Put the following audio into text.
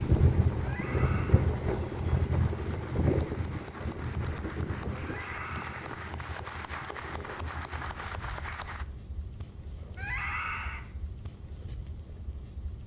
(no speech)